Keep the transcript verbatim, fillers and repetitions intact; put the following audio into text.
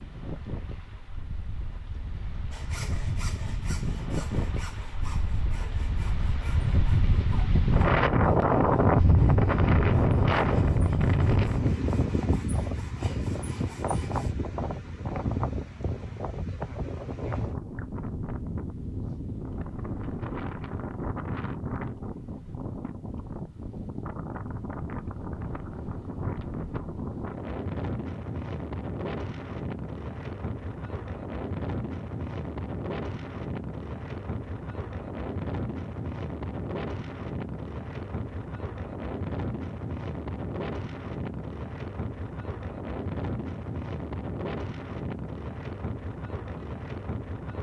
(no speech)